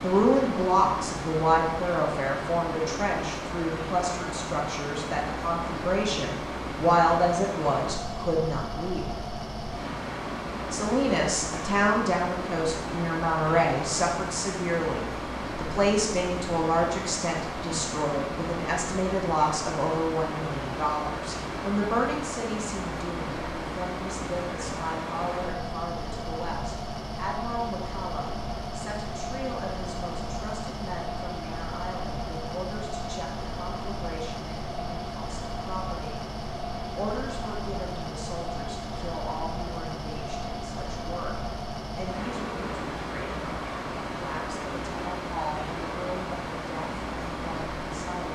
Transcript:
Fluid blocks of the wide thoroughfare formed a trench through the clustered structures that conflagration, wild as it was, could not leave. Salinas, a town down the coast near Monterey, suffered severely, the place being to a large extent destroyed, with an estimated loss of over $1 million. When the burning city seemed doomed, one was lit the sky farther and farther to the west. Admiral McCallum sent a trio of his most trusted men from Manor Island with orders to check the conflagration and cost of property. Orders were given to the soldiers to kill all who were engaged in such work, and these orders were created. Flags at the town hall and the room of the death and blood inside